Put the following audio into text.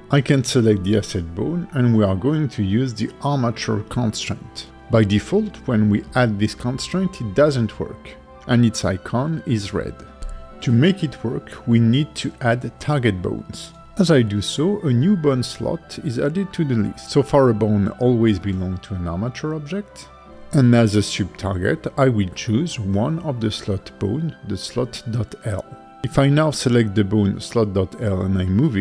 I can select the asset bone and we are going to use the armature constraint. By default, when we add this constraint, it doesn't work, and its icon is red. To make it work, we need to add target bones. As I do so, a new bone slot is added to the list. So far a bone always belongs to an armature object, and as a sub-target, I will choose one of the slot bone, the slot.l. If I now select the bone slot.l and I move